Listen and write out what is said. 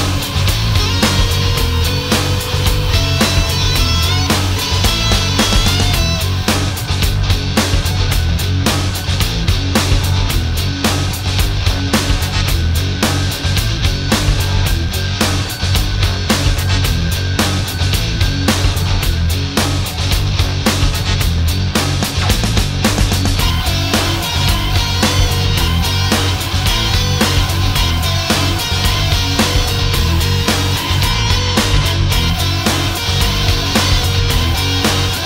(no speech)